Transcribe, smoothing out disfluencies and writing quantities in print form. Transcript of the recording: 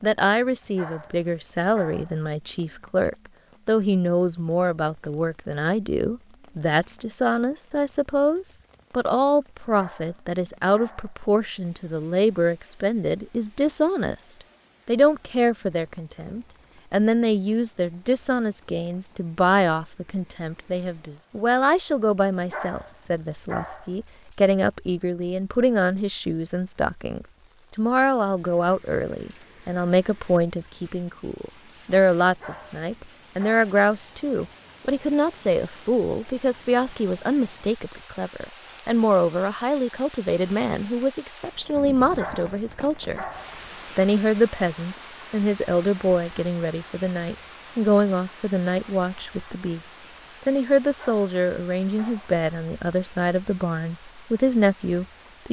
that I receive a bigger salary than my chief clerk, though he knows more about the work than I do. That's dishonest, I suppose? But all profit that is out of proportion to the labor expended is dishonest. They don't care for their contempt, and then they use their dishonest gains to buy off the contempt they have deserved. "Well, I shall go by myself," said Veslovsky, getting up eagerly and putting on his shoes and stockings. "Tomorrow I'll go out early, and I'll make a point of keeping cool. There are lots of snipe, and there are grouse too." But he could not say a fool, because Sviazhsky was unmistakably clever, and moreover a highly cultivated man who was exceptionally modest over his culture. Then he heard the peasant and his elder boy getting ready for the night, and going off for the night watch with the beasts. Then he heard the soldier arranging his bed on the other side of the barn, with his nephew,